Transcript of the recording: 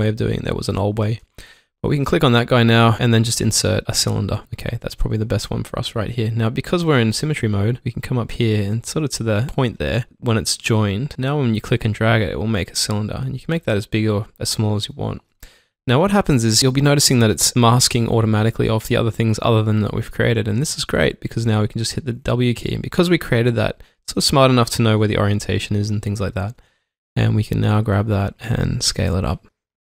way of doing it. There was an old way. But we can click on that guy now and then just insert a cylinder. Okay, that's probably the best one for us right here. Now, because we're in symmetry mode, we can come up here and sort of to the point there when it's joined. Now, when you click and drag it, it will make a cylinder, and you can make that as big or as small as you want. Now, what happens is you'll be noticing that it's masking automatically off the other things other than that we've created. And this is great because now we can just hit the W key. And because we created that, it's sort of smart enough to know where the orientation is and things like that. And we can now grab that and scale it up.